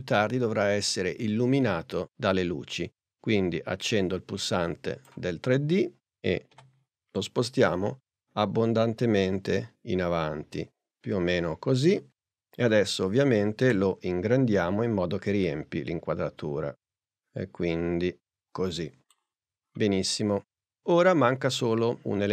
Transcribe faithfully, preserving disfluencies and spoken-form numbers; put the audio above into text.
tardi dovrà essere illuminato dalle luci. Quindi accendo il pulsante del tre D e lo spostiamo abbondantemente in avanti, più o meno così, e adesso ovviamente lo ingrandiamo in modo che riempi l'inquadratura, e quindi così. Benissimo. Ora manca solo un elemento